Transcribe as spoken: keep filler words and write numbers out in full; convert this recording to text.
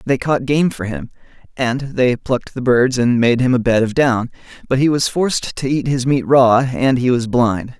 They caught game for him, and they plucked the birds and made him a bed of down, but he was forced to eat his meat raw, and he was blind.